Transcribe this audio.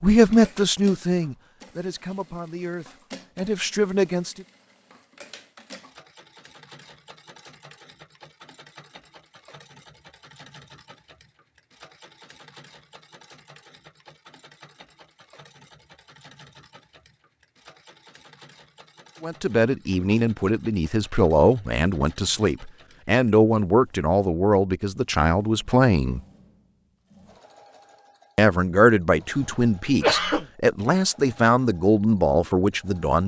We have met this new thing that has come upon the earth, and have striven against it. Went to bed at evening and put it beneath his pillow, and went to sleep. And no one worked in all the world because the child was playing. Cavern guarded by 2 twin peaks. At last they found the golden ball for which the dawn